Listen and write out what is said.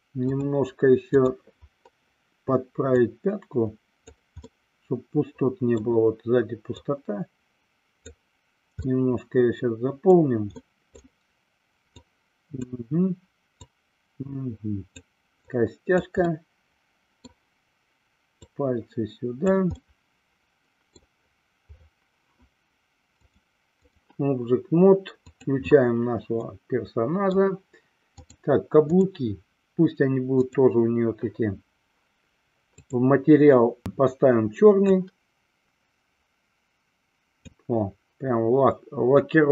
немножко еще подправить пятку, чтобы пустот не было. Вот сзади пустота. Немножко ее сейчас заполним. Костяшка. Пальцы сюда. Object Mode. Включаем нашего персонажа. Так, каблуки. Пусть они будут тоже у нее такие. В материал поставим черный. О, прям лакировка.